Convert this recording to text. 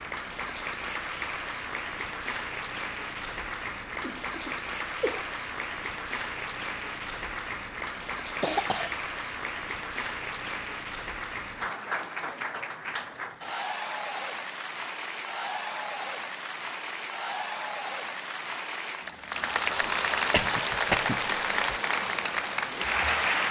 (no speech)